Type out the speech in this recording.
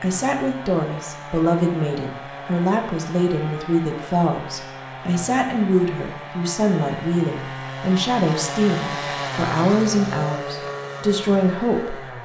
I sat with Doris, beloved maiden, her lap was laden with wreathed flowers. I sat and wooed her, through sunlight wheeling, and shadows stealing, for hours and hours, destroying hope,